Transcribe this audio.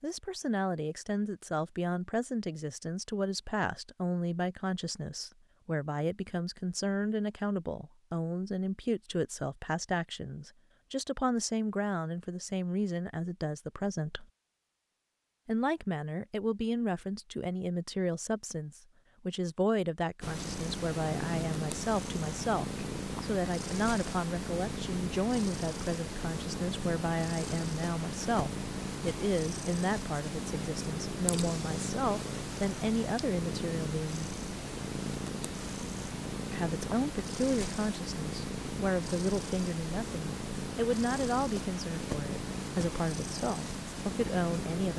This personality extends itself beyond present existence to what is past only by consciousness, whereby it becomes concerned and accountable, owns and imputes to itself past actions, just upon the same ground and for the same reason as it does the present. In like manner, it will be in reference to any immaterial substance, which is void of that consciousness whereby I am myself to myself, so that I cannot upon recollection join with that present consciousness whereby I am now myself. It is, in that part of its existence, no more myself than any other immaterial being. Have its own peculiar consciousness, whereof the little finger knew nothing, it would not at all be concerned for it, as a part of itself, or could own any of